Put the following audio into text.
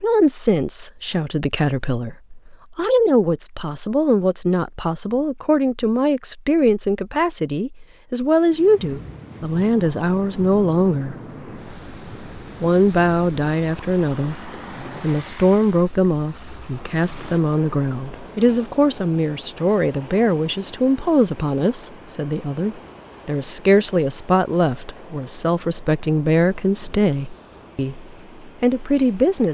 "Nonsense!" shouted the caterpillar. "I know what's possible and what's not possible according to my experience and capacity, as well as you do. The land is ours no longer." One bough died after another, and the storm broke them off and cast them on the ground. "It is of course a mere story the bear wishes to impose upon us," said the other. "There is scarcely a spot left where a self-respecting bear can stay." "And a pretty business